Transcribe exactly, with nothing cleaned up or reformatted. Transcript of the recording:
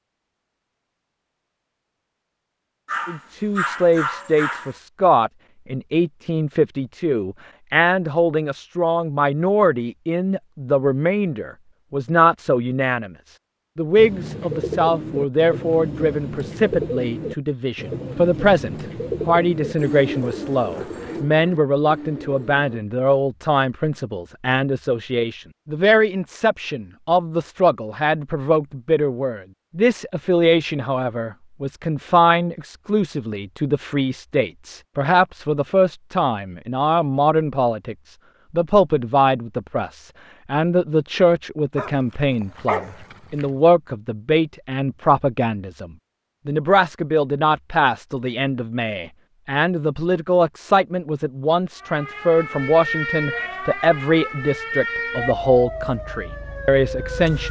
two slave states for Scott in eighteen fifty-two, and holding a strong minority in the remainder, was not so unanimous. The Whigs of the South were therefore driven precipitately to division. For the present, party disintegration was slow. Men were reluctant to abandon their old-time principles and associations. The very inception of the struggle had provoked bitter words. This affiliation, however, was confined exclusively to the free states. Perhaps for the first time in our modern politics, the pulpit vied with the press, and the church with the campaign club, in the work of debate and propagandism. The Nebraska bill did not pass till the end of May, and the political excitement was at once transferred from Washington to every district of the whole country. Various accessions